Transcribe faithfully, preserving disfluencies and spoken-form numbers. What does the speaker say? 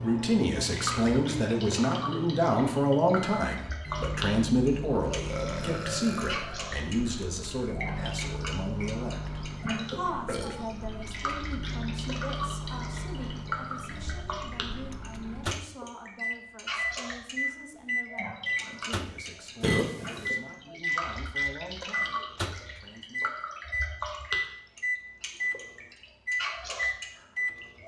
Rutinius exclaims that it was not written down for a long time, but transmitted orally, kept secret, and used as a sort of password among the elect. My thoughts was that there was only come to this, our city, a position than whom I never saw a better verse than the Jesus and the Lamb. Rutinius exclaimed that it was not written down for a long time.